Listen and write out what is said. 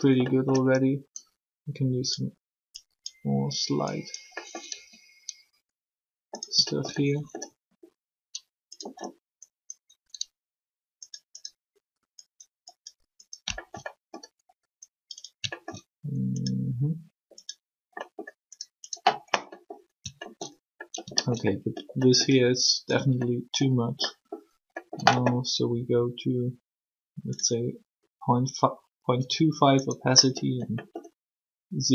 pretty good already. We can use some more slide stuff here. Okay, but this here is definitely too much. So we go to, let's say, 0.25 opacity and